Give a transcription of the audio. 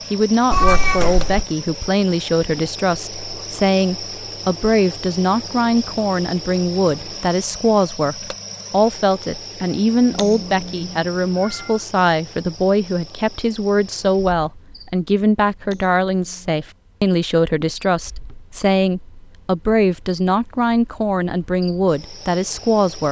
He would not work for old Becky, who plainly showed her distrust, saying, "A brave does not grind corn and bring wood. That is squaw's work." All felt it, and even old Becky had a remorseful sigh for the boy who had kept his word so well and given back her darlings safe. Plainly showed her distrust, saying, "A brave does not grind corn and bring wood. That is squaw's work."